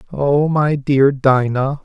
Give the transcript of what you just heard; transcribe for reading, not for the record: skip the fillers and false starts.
Oh, my dear Dinah,